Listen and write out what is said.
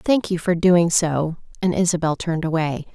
Thank you for doing so," and Isabel turned away.